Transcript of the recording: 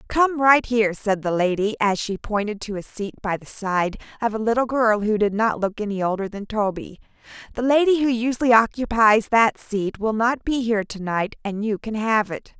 "Come right here," said the lady as she pointed to a seat by the side of a little girl who did not look any older than Toby. "The lady who usually occupies that seat will not be here tonight, and you can have it."